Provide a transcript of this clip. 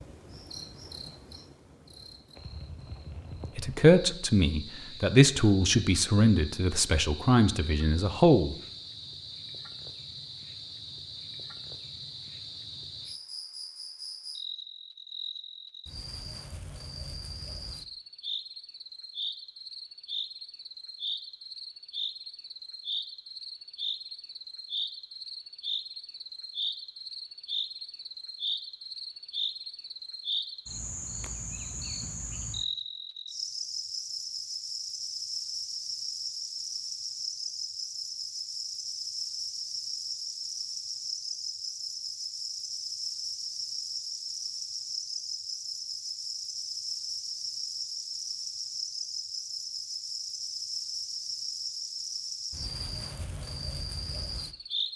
It occurred to me that this tool should be surrendered to the Special Crimes Division as a whole.